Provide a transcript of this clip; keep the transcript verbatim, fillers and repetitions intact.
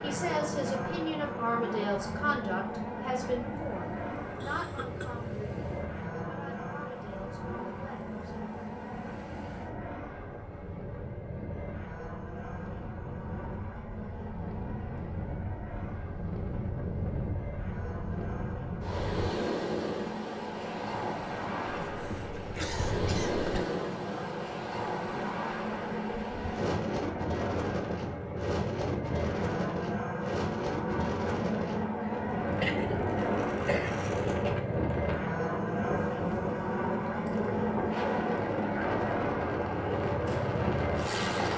He says his opinion of Armadale's conduct has been formed, not on common report, but on Armadale's own letters.